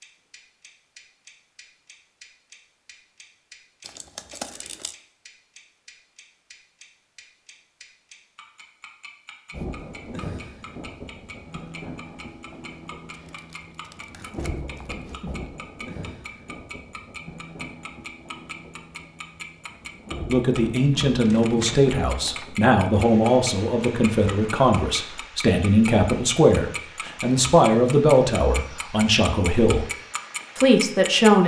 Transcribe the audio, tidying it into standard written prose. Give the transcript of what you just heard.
Look at the ancient and noble State House, now the home also of the Confederate Congress, standing in Capitol Square, and the spire of the bell tower on Shockoe Hill. Fleets that shone